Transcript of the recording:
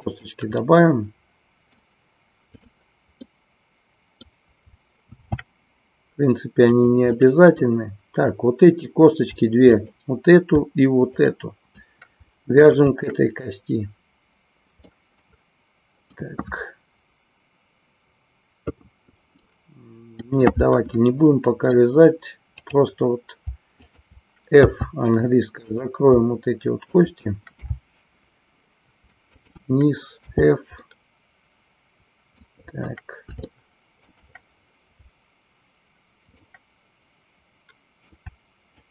Косточки добавим. В принципе, они не обязательны. Так, вот эти косточки две. Вот эту и вот эту. Вяжем к этой кости. Так. Нет, давайте не будем пока вязать. Просто вот F английское. Закроем вот эти вот кости. Низ F. Так.